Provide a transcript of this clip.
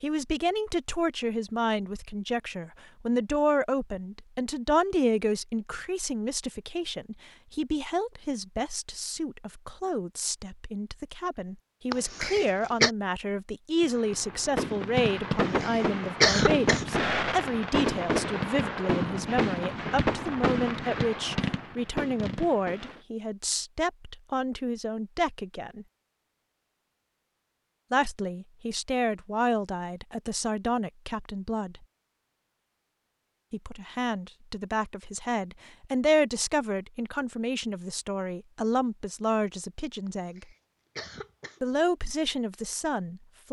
He was beginning to torture his mind with conjecture when the door opened, and to Don Diego's increasing mystification, he beheld his best suit of clothes step into the cabin. He was clear on the matter of the easily successful raid upon the island of Barbados. Every detail stood vividly in his memory up to the moment at which, returning aboard, he had stepped onto his own deck again. Lastly, he stared wild-eyed at the sardonic Captain Blood. He put a hand to the back of his head, and there discovered, in confirmation of the story, a lump as large as a pigeon's egg. The low position of the sun